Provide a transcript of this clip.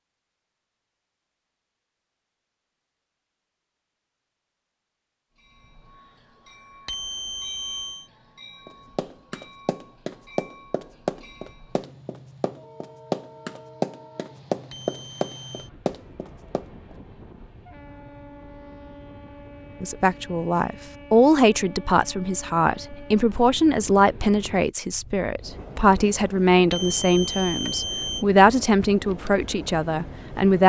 Was back to alive. All hatred departs from his heart, in proportion as light penetrates his spirit. Parties had remained on the same terms, without attempting to approach each other, and without